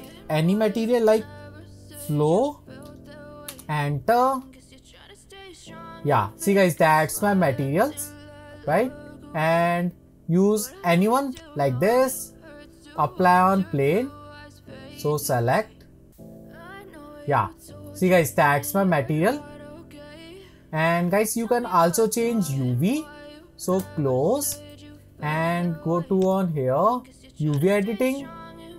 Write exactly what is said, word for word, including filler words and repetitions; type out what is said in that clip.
any material like flow, enter. Yeah, see guys, that's my materials, right? And use anyone like this, apply on plane, so select. Yeah, see guys, that's my material. And guys, you can also change U V, so close and go to on here, U V editing,